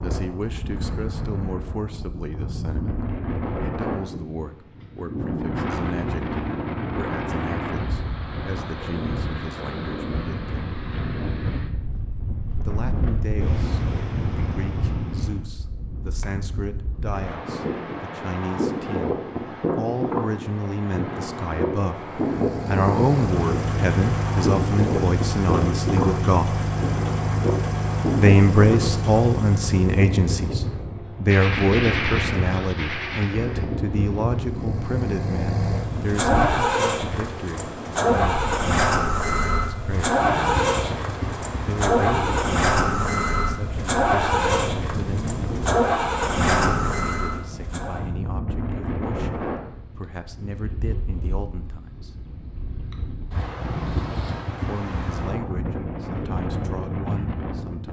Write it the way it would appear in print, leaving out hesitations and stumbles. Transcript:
Does he wish to express still more forcibly this sentiment, he doubles the work, or prefixes an adjective, or adds an affix, as the genius of his language may dictate. The Latin Deus, the Greek Zeus, the Sanskrit Dayas, the Chinese Tian, all originally meant the sky above, and our own word, heaven, is often employed synonymously with God. They embrace all unseen agencies. They are void of personality, and yet, to the illogical primitive man, there is nothing contradictory in their God's praise. They are basically ignorant conception of personality for them in the world, and never able to signify any object of worship, perhaps never did in the olden times. Forming his language, sometimes trod one, sometimes